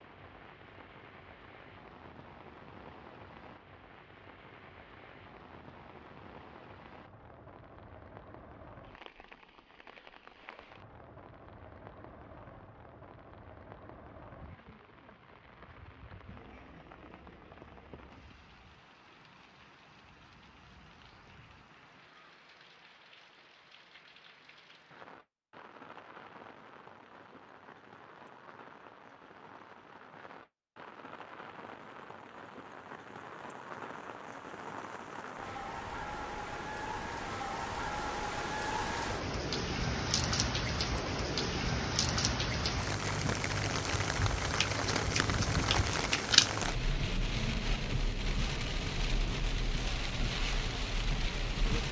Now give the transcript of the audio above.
(no speech)